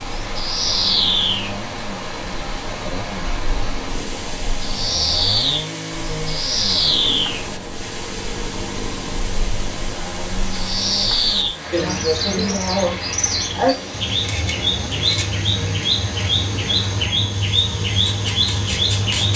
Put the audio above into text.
(no speech)